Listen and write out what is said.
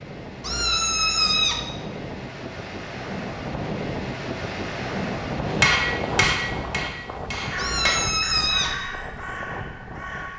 (no speech)